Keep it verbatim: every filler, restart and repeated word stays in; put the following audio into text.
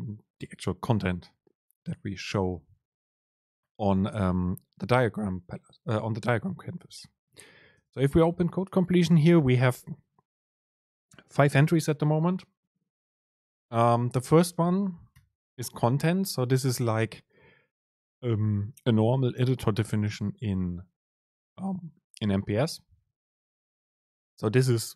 the actual content that we show on um, the diagram palette, uh, on the diagram canvas. So if we open code completion here, we have five entries at the moment. Um, the first one is content. So this is like um, a normal editor definition in um, in M P S. So this is